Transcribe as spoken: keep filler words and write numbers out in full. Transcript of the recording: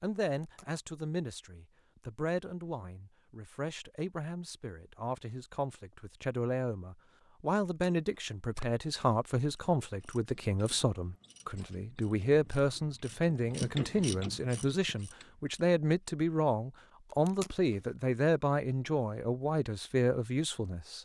And then, as to the ministry, the bread and wine refreshed Abraham's spirit after his conflict with Chedorlaomer, while the benediction prepared his heart for his conflict with the king of Sodom. Frequently do we hear persons defending a continuance in a position which they admit to be wrong on the plea that they thereby enjoy a wider sphere of usefulness.